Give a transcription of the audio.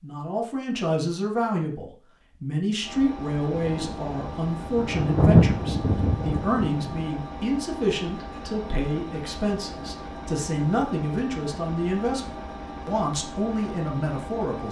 Not all franchises are valuable. Many street railways are unfortunate ventures, the earnings being insufficient to pay expenses, to say nothing of interest on the investment. Once, only in a metaphorical